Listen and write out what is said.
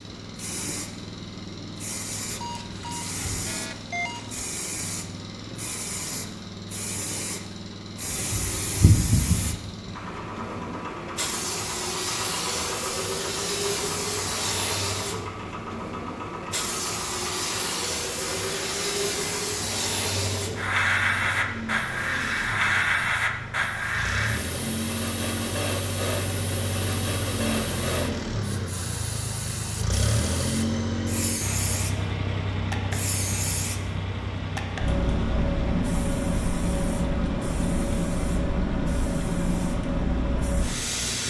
(no speech)